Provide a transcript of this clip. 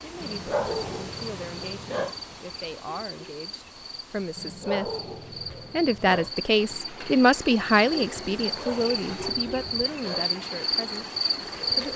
It may be possible to feel their engagement, if they are engaged, from Mrs. Smith. And if that is the case, it must be highly expedient for Willoughby to be but little in Devonshire at present, for the